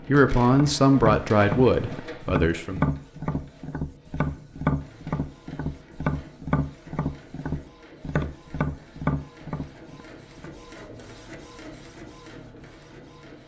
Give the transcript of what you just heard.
Hereupon some brought dried wood, others from